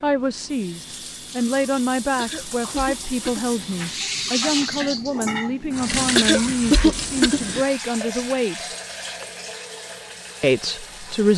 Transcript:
I was seized and laid on my back where 5 people held me, a young colored woman leaping upon my knees that seemed to break under the weight. 8. To